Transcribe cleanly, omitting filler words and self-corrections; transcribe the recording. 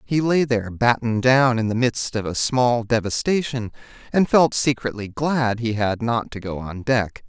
He lay there battened down in the midst of a small devastation, and felt secretly glad he had not to go on deck.